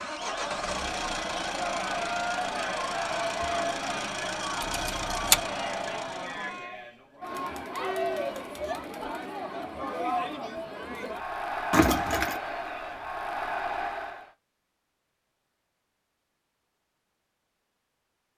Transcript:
(no speech)